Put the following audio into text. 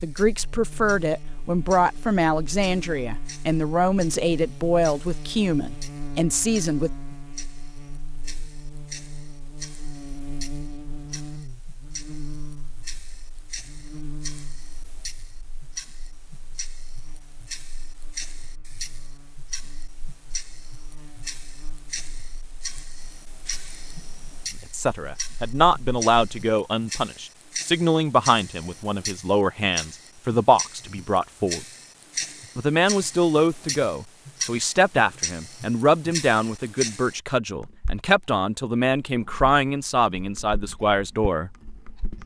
The Greeks preferred it when brought from Alexandria, and the Romans ate it boiled with cumin and seasoned with etc., had not been allowed to go unpunished, signaling behind him with one of his lower hands for the box to be brought forward. But the man was still loath to go, so he stepped after him and rubbed him down with a good birch cudgel, and kept on till the man came crying and sobbing inside the squire's door.